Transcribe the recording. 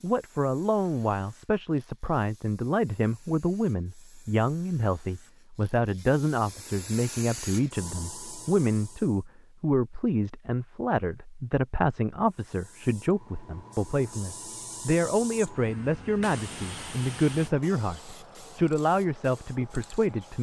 What for a long while specially surprised and delighted him were the women, young and healthy, without a dozen officers making up to each of them. Women, too, who were pleased and flattered that a passing officer should joke with them for playfulness. They are only afraid lest your majesty, in the goodness of your heart, should allow yourself to be persuaded to